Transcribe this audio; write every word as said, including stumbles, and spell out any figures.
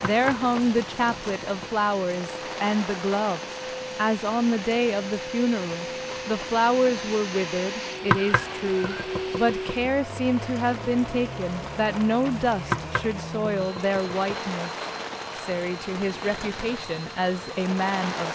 There hung the chaplet of flowers and the gloves, as on the day of the funeral. The flowers were withered, it is true, but care seemed to have been taken that no dust should soil their whiteness, necessary to his reputation as a man of